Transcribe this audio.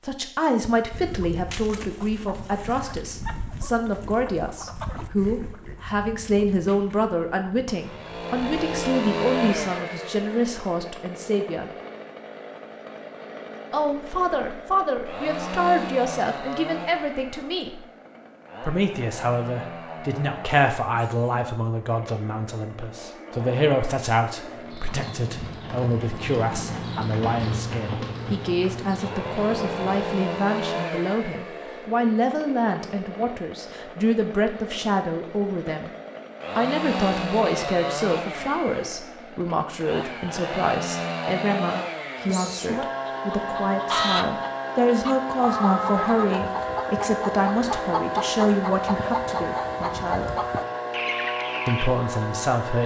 Such eyes might fitly have told the grief of Adrastus, son of Gordias, who, having slain his own brother unwitting slew the only son of his generous host and saviour. "Oh, father, father, you have starved yourself and given everything to me." Prometheus, however, did not care for idle life among the gods on Mount Olympus, so the hero set out, protected only with cuirass and a lion's skin. He gazed as if the course of life lay vanishing below him, while level land and waters drew the breadth of shadow over them. "I never thought boys cared so for flowers," remarked Rode in surprise. "Erema," he answered, with a quiet smile, "there is no cause now for hurrying, except that I must hurry to show you what you have to do, my child." The importance in himself hurt